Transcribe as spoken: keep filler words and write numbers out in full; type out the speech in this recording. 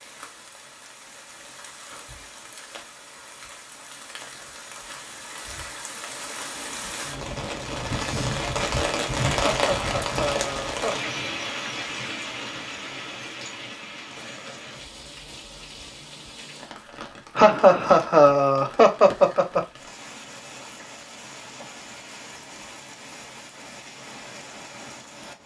Ha ha ha ha ha ha ha.